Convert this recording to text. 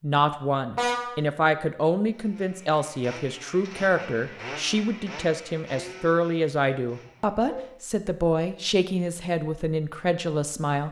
Not one. And if I could only convince Elsie of his true character, she would detest him as thoroughly as I do. Papa, said the boy, shaking his head with an incredulous smile,